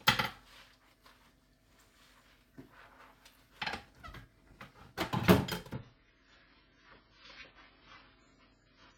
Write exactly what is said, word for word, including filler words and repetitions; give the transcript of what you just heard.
(no speech)